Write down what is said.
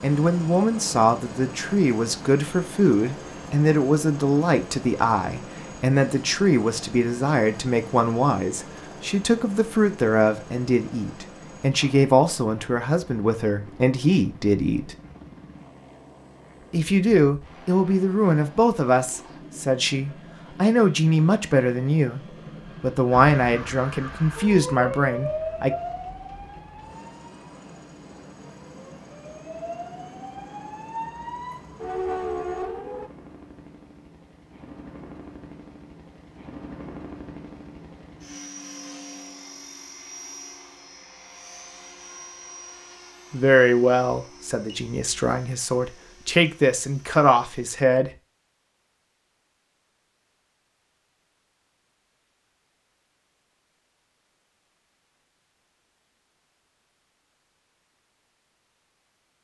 And when the woman saw that the tree was good for food, and that it was a delight to the eye, and that the tree was to be desired to make one wise, she took of the fruit thereof, and did eat. And she gave also unto her husband with her, and he did eat. "If you do, it will be the ruin of both of us," said she. "I know Jeannie much better than you, but the wine I had drunk had confused my brain. "Very well," said the genius, drawing his sword. "Take this and cut off his head."